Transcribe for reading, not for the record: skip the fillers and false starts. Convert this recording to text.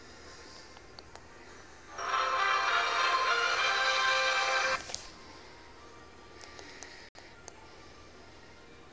(no speech)